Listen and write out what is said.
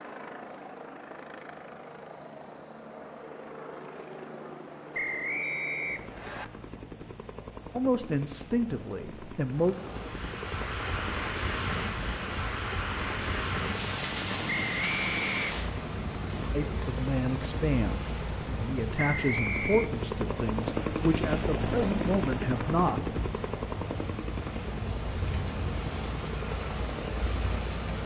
Almost instinctively, life of man expands, and he attaches importance to things which at the present moment have not.